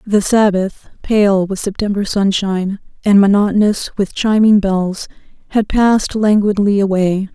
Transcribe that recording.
The Sabbath, pale with September sunshine and monotonous with chiming bells, had passed languidly away.